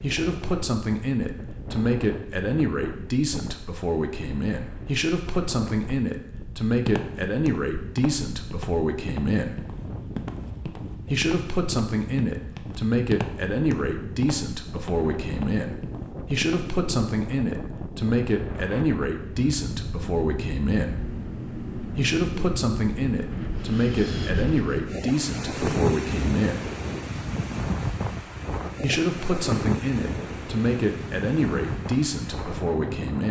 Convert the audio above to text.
He should have put something in it to make it, at any rate, decent before we came in. He should have put something in it to make it, at any rate, decent before we came in. He should have put something in it to make it, at any rate, decent before we came in. He should have put something in it to make it, at any rate, decent before we came in. He should have put something in it to make it, at any rate, decent before we came in. He should have put something in it to make it, at any rate, decent before we came in.